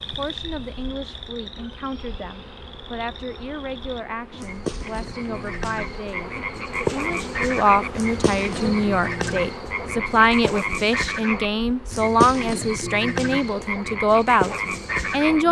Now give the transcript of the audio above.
A portion of the English fleet encountered them, but after irregular action, lasting over 5 days, the English flew off and retired to New York State, supplying it with fish and game so long as his strength enabled him to go about and enjoy